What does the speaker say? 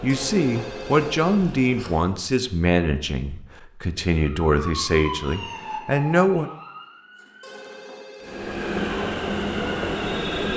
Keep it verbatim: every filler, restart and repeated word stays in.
You see, what John Dean wants is managing, continued Dorothy sagely, and no one...